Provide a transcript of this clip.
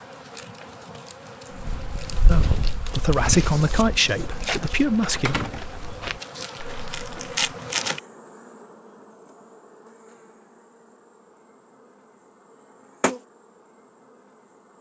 The thoracic on the kite shape, but the pure masculine.